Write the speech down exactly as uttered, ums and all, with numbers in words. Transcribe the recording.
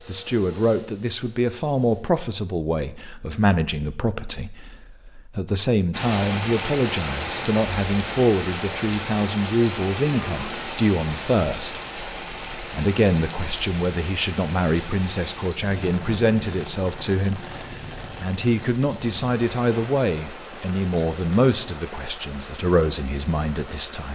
The steward wrote that this would be a far more profitable way of managing the property. At the same time, he apologized for not having forwarded the three thousand rubles income due on the first. And again the question whether he should not marry Princess Korchagin presented itself to him, and he could not decide it either way, any more than most of the questions that arose in his mind at this time.